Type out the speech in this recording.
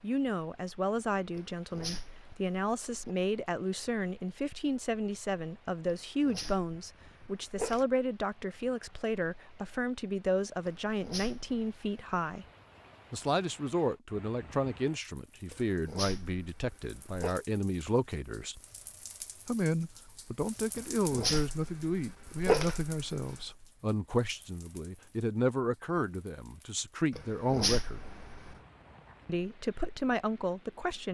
You know, as well as I do, gentlemen, the analysis made at Lucerne in 1577 of those huge bones, which the celebrated Dr. Felix Plater affirmed to be those of a giant 19 feet high. The slightest resort to an electronic instrument he feared might be detected by our enemy's locators. Come in, but don't take it ill if there is nothing to eat. We have nothing ourselves. Unquestionably, it had never occurred to them to secrete their own record. To put to my uncle the question